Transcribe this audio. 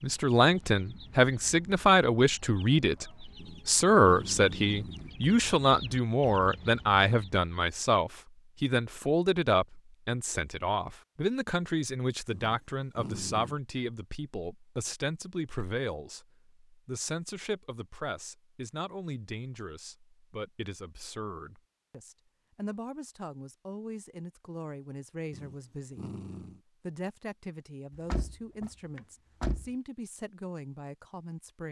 Mr. Langton, having signified a wish to read it, "Sir," said he, "you shall not do more than I have done myself." He then folded it up and sent it off. But in the countries in which the doctrine of the sovereignty of the people ostensibly prevails, the censorship of the press is not only dangerous, but it is absurd. And the barber's tongue was always in its glory when his razor was busy. The deft activity of those two instruments seemed to be set going by a common spring.